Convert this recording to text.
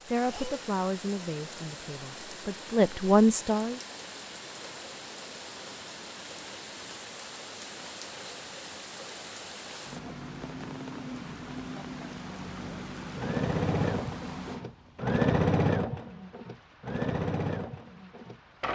Sarah put the flowers in the vase on the table, but slipped one star.